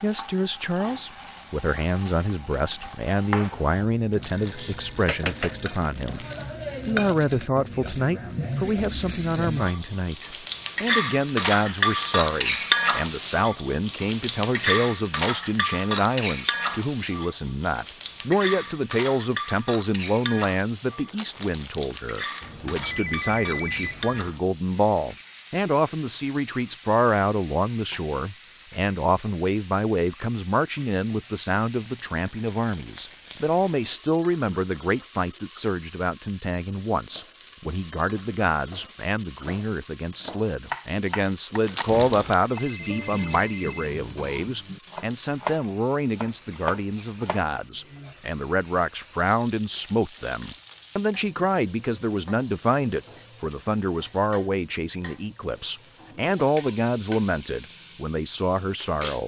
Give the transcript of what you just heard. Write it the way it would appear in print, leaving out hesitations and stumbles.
"Yes, dearest Charles?" with her hands on his breast, and the inquiring and attentive expression fixed upon him. "We are rather thoughtful tonight, for we have something on our mind tonight." And again the gods were sorry, and the south wind came to tell her tales of most enchanted islands, to whom she listened not, nor yet to the tales of temples in lone lands that the east wind told her, who had stood beside her when she flung her golden ball. And often the sea retreats far out along the shore, and often wave by wave comes marching in with the sound of the tramping of armies, that all may still remember the great fight that surged about Tintaggon once, when he guarded the gods and the green earth against Slid. And again Slid called up out of his deep a mighty array of waves, and sent them roaring against the guardians of the gods, and the red rocks frowned and smote them. And then she cried because there was none to find it, for the thunder was far away chasing the eclipse. And all the gods lamented when they saw her sorrow.